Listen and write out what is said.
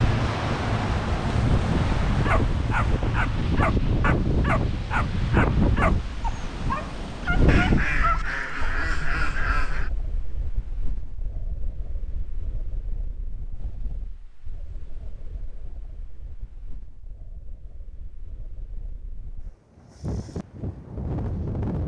(no speech)